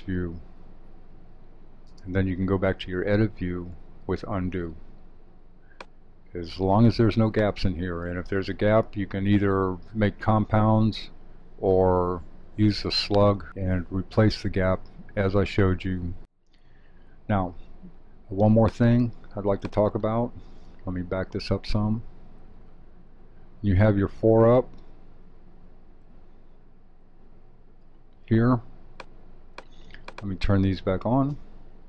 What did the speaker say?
view. And then you can go back to your edit view with undo. As long as there's no gaps in here, and if there's a gap you can either make compounds or use the slug and replace the gap as I showed you. Now, one more thing I'd like to talk about. Let me back this up some. You have your 4 up here. Let me turn these back on.